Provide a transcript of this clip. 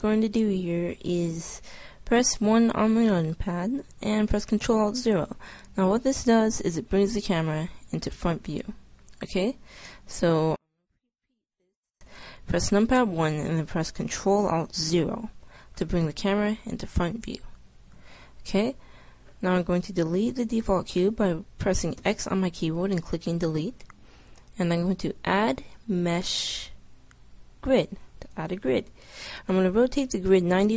going to do here is press 1 on my numpad and press Ctrl-Alt-0. Now what this does is it brings the camera into front view. Okay, so press numpad 1 and then press Ctrl-Alt-0 to bring the camera into front view. Okay, now I'm going to delete the default cube by pressing X on my keyboard and clicking delete, and I'm going to add mesh grid to add a grid. I'm going to rotate the grid 90